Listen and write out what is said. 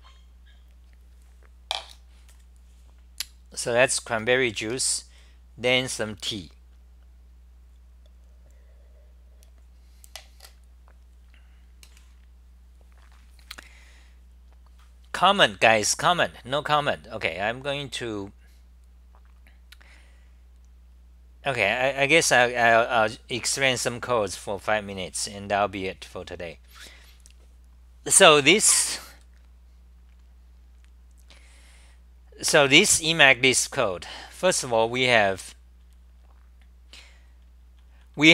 So that's cranberry juice, then some tea. Comment, guys, comment. No comment. Okay, I'm going to. Okay, I guess I'll explain some codes for 5 minutes, and that'll be it for today. So this Emacs list code. First of all, we have